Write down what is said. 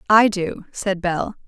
"I do," said Belle.